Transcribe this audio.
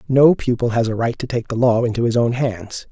No pupil has a right to take the law into his own hands.